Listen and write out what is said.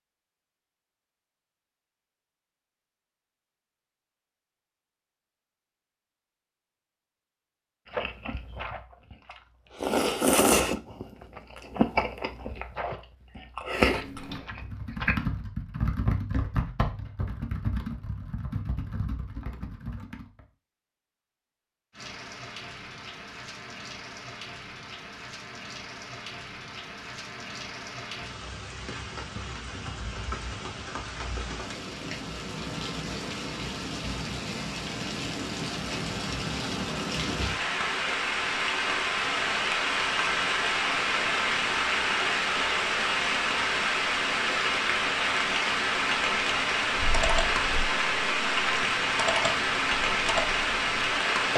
(no speech)